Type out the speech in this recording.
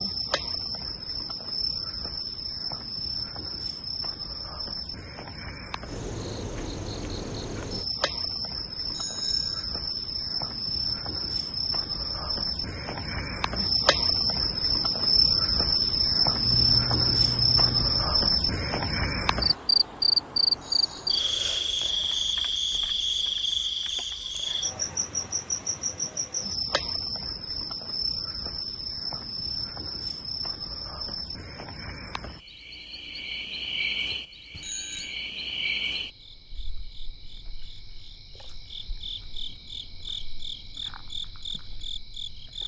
(no speech)